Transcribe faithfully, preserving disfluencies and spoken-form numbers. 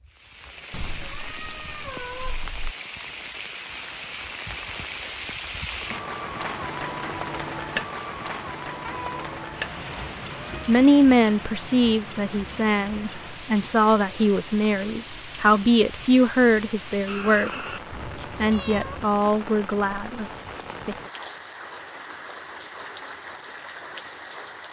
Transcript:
Many men perceived that he sang, and saw that he was merry, howbeit few heard his very words, and yet all were glad of it.